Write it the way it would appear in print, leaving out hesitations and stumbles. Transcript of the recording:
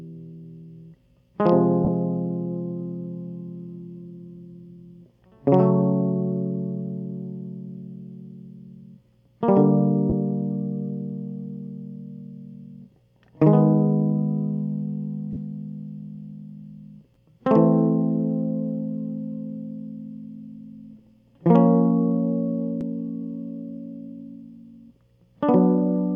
(no speech)